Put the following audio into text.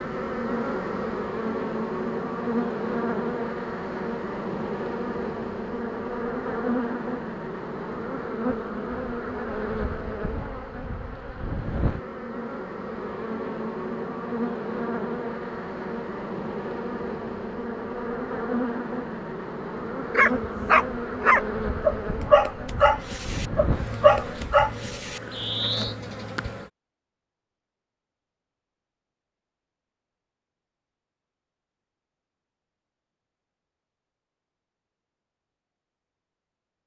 (no speech)